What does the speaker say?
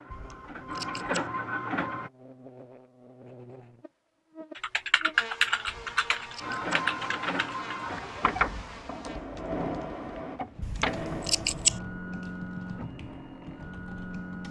(no speech)